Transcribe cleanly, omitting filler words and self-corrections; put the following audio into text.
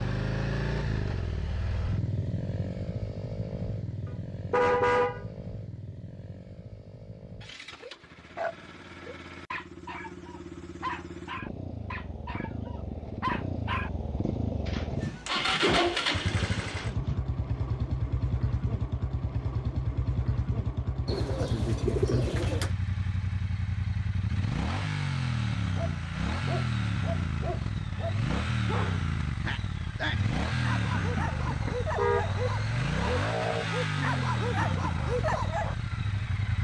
(no speech)